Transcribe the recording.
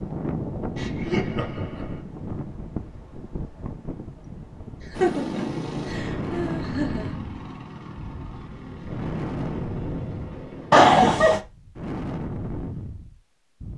(no speech)